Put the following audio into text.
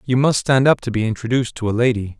You must stand up to be introduced to a lady.